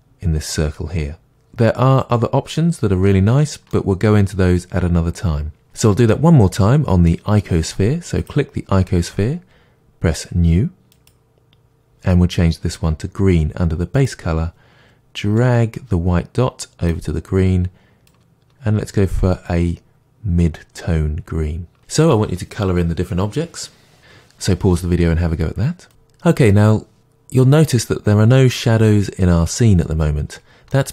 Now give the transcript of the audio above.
in this circle here. There are other options that are really nice, but we'll go into those at another time. So I'll do that one more time on the icosphere. So click the icosphere, press New, and we'll change this one to green under the base color. Drag the white dot over to the green, and let's go for a mid-tone green. So I want you to color in the different objects. So pause the video and have a go at that. Okay, now you'll notice that there are no shadows in our scene at the moment. That's